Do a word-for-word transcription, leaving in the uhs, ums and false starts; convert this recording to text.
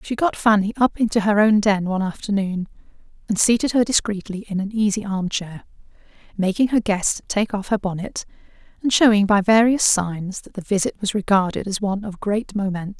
She got Fanny up into her own den one afternoon and seated her discreetly in an easy armchair, making her guest take off her bonnet and showing by various signs that the visit was regarded as one of great moment.